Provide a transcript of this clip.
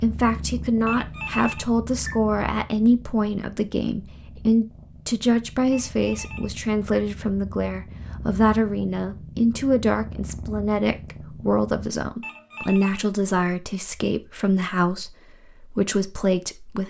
In fact, he could not have told the score at any point of the game, and to judge by his face, was translated from the glare of that arena into a dark and splenetic world of his own. A natural desire to escape from the house, which was plagued with